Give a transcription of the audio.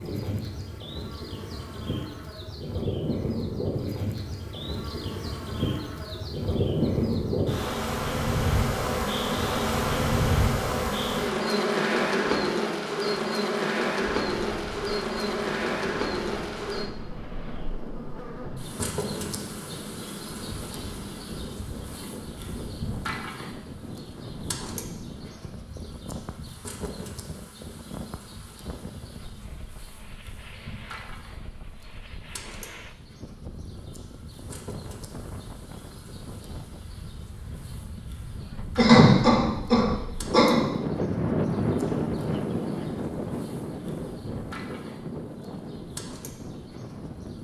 (no speech)